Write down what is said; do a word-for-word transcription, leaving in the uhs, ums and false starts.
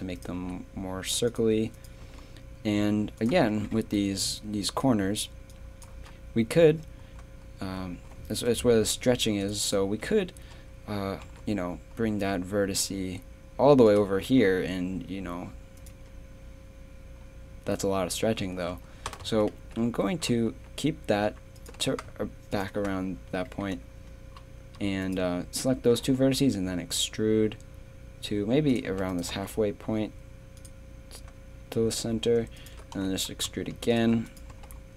to make them more circly. And again, with these these corners, we could, um, that's, that's where the stretching is, so we could, uh, you know, bring that vertice all the way over here, and, you know, that's a lot of stretching though. So I'm going to keep that to, uh, back around that point, and uh, select those two vertices and then extrude to maybe around this halfway point to the center, and then just extrude again,